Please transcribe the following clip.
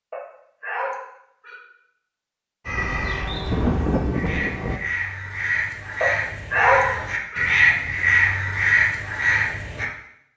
(no speech)